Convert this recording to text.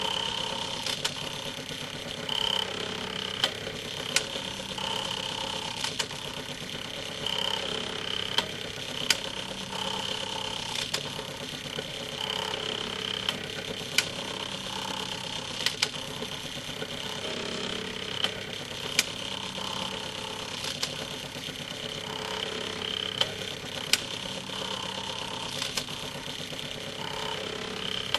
(no speech)